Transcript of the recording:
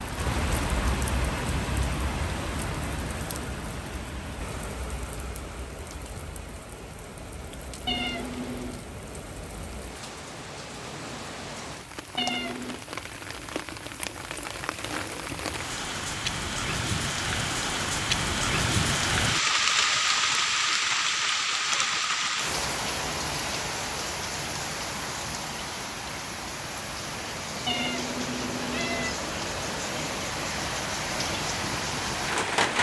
(no speech)